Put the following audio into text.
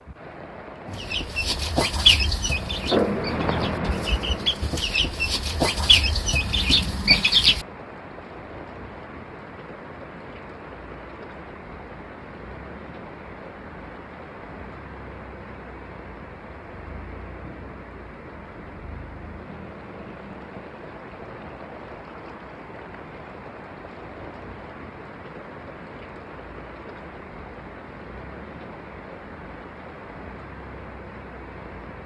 (no speech)